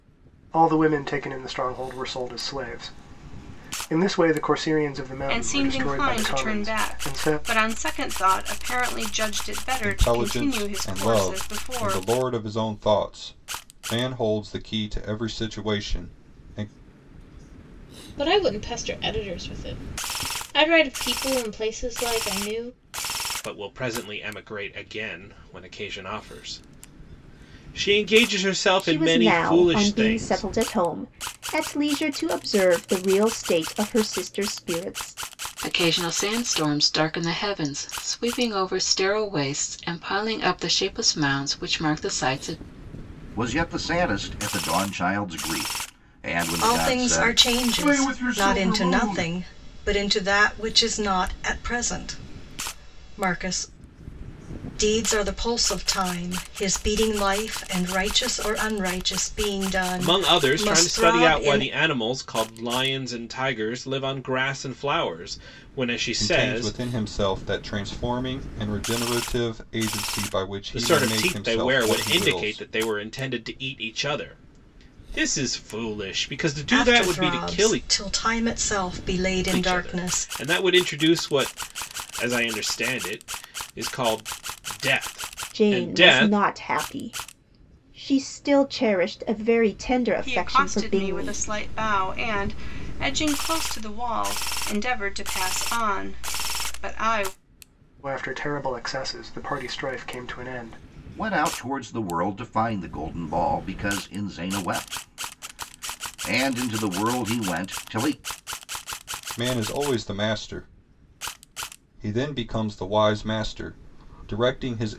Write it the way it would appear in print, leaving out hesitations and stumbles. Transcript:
All the women taken in the stronghold were sold as slaves. In this way, the Corcyraeans of the mountain were destroyed by the Commons, to turn back, but on second thought apparently judged it better to continue his course as before. And the lord of his own thoughts, man holds the key to every situation. But I wouldn't pester editors with it. I'd write of people and places like I knew. But will presently emigrate again when occasion offers. She engages herself in many foolish things. Being settled at home, at leisure to observe the real state of her sister's spirits. Occasional sandstorms darken the heavens, sweeping over sterile wastes and piling up the shapeless mounds which mark the sites of... Was yet the saddest at the Dawnchild's grief. And when all things said, are changes, not into nothing, but into that which is not at present. Marcus, deeds are the pulse of time, his beating life, and righteous or unrighteous being done. Among others, trying to study out why the animals called lions and tigers live on grass and flowers, when, as she says, within himself that transforming and regenerative agency by which he the sort of teeth they wear would indicate that they were intended to eat each other. This is foolish, because to do that would be to kill each till time itself be laid in darkness. And that would introduce what, as I understand it, is called death. Jane was not happy. She still cherished a very tender affection for Bingley. He accosted me with a slight bow, and, edging close to the wall, endeavored to pass on. But after terrible excesses, the party strife came to an end. Went out towards the world to find the golden ball, because Inzana wept. And into the world he went, till he... Man is always the master. He then becomes the wise master, directing his